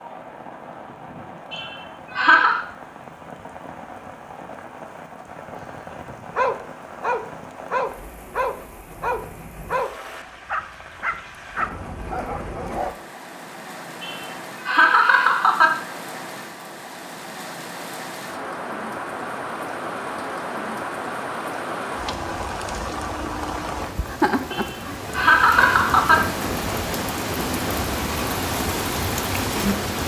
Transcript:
(no speech)